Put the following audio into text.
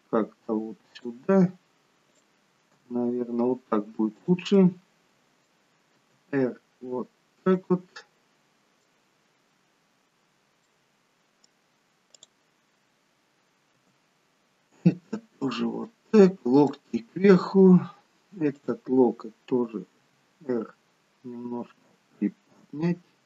как-то вот сюда. Наверное, вот так будет лучше. Вот так вот. Это тоже вот так. Локти кверху. Этот локоть тоже немножко приподнять.